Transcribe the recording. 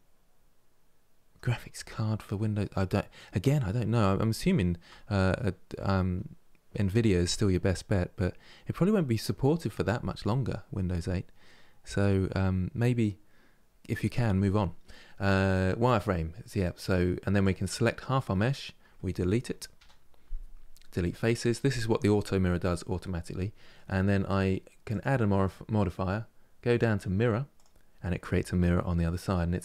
Graphics card for Windows. I don't know. I'm assuming NVIDIA is still your best bet, but it probably won't be supported for that much longer, Windows 8. So maybe if you can, move on. Wireframe, yeah. So, and then we can select half our mesh. We delete it. Delete faces. This is what the auto mirror does automatically. And then I can add a modifier, go down to mirror, and it creates a mirror on the other side. And